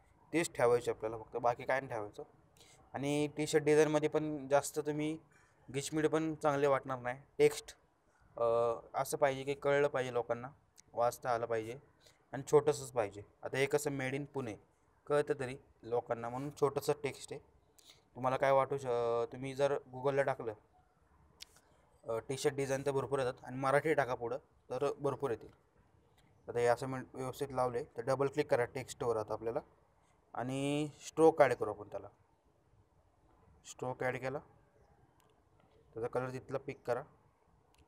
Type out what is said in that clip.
तीच ठेवायची आपल्याला फक्त, बाकी काय नाही ठेवायचं. आणि टी शर्ट डिझाईनमध्ये पण जास्त तुम्ही गिचमिड पण चांगले वाटणार नाही. टेक्स्ट असं पाहिजे की कळलं पाहिजे लोकांना, वाचता आलं पाहिजे आणि छोटंसंच पाहिजे. आता हे कसं मेड इन पुणे कळतं तरी लोकांना, म्हणून छोटंसं टेक्स्ट आहे. तुम्हाला काय वाटू तुम्ही जर गुगलला टाकलं टी शर्ट डिझाईन तर भरपूर येतात, आणि मराठी टाका पुढं तर भरपूर येतील. आता हे असं व्यवस्थित लावले तर डबल क्लिक करा टेक्स्टवर आता आपल्याला, आणि स्ट्रोक ॲड करू आपण. त्याला स्ट्रोक ॲड केला, त्याचा कलर तिथला पिक करा